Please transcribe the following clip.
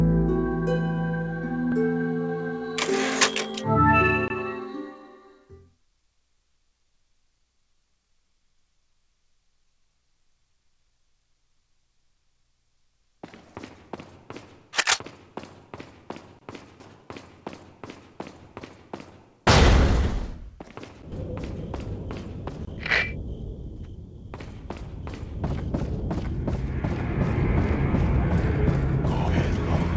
(no speech)